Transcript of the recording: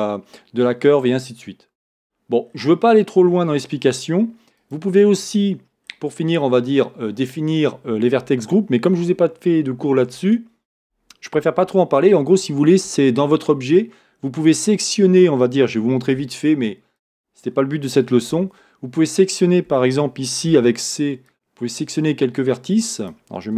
de la curve et ainsi de suite. Bon, je ne veux pas aller trop loin dans l'explication. Vous pouvez aussi, pour finir, on va dire, définir les vertex group, mais comme je ne vous ai pas fait de cours là-dessus, je préfère pas trop en parler. En gros, si vous voulez, c'est dans votre objet, vous pouvez sélectionner, on va dire, je vais vous montrer vite fait, mais ce n'était pas le but de cette leçon. Vous pouvez sélectionner, par exemple, ici, avec C, vous pouvez sélectionner quelques vertices. Alors, je vais